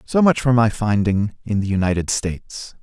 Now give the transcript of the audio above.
So much for my finding in the United States.